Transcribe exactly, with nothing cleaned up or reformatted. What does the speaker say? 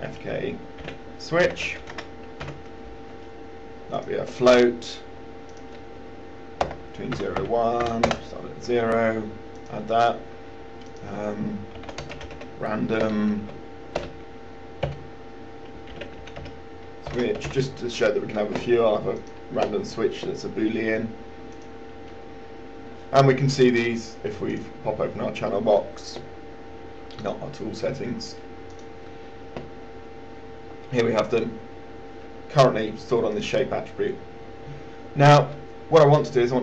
Okay, switch. That'll be a float between zero and one. Start at zero. Add that. Um, random switch, just to show that we can have a few. I'll have a random switch that's a boolean, and we can see these if we pop open our channel box, not our tool settings. Here we have them currently stored on this shape attribute. Now what I want to do is I want